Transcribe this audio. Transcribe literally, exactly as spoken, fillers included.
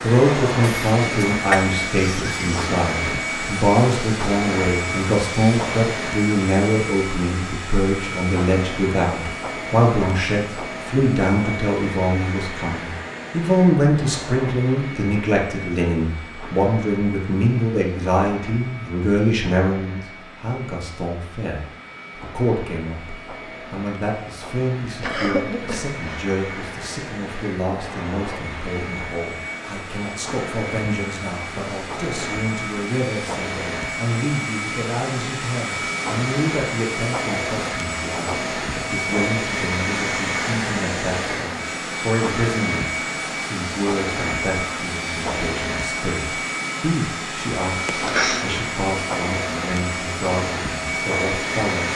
Rome became fighting iron skaters inside. Bars were thrown away and Gaston crept through a narrow opening to perch on the ledge without, while Blanchette flew down to tell Yvonne he was coming. Yvonne went to sprinkling the neglected linen, wondering with mingled anxiety and girlish merriment how Gaston fared. A cord came up, and when that was firmly secured, the second jerk was the signal for the last and most important haul. I cannot stop for vengeance now, but I'll toss you into the river someday and leave you to get out as you can. I knew that the attempt might cost me blood, but this won't change it if you keep me at that point. For it isn't me. These words are best to the invitation of spirit. Who? She asked, as she passed on the end of the garden, for her follow.